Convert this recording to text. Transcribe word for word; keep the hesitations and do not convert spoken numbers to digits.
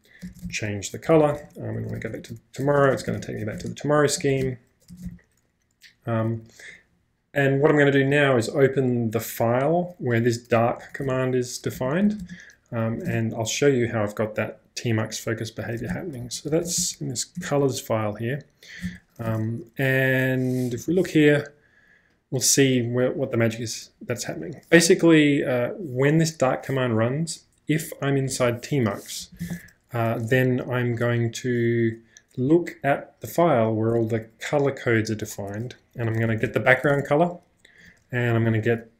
change the color. Um, we want to go back to tomorrow. It's going to take me back to the tomorrow scheme. Um, and what I'm going to do now is open the file where this dark command is defined. Um, and I'll show you how I've got that Tmux focus behavior happening. So that's in this colors file here. Um, and if we look here, we'll see where, what the magic is that's happening. Basically, uh, when this dark command runs, if I'm inside Tmux, uh, then I'm going to look at the file where all the color codes are defined, and I'm going to get the background color, and I'm going to get